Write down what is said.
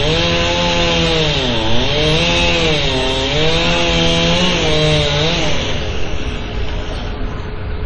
(no speech)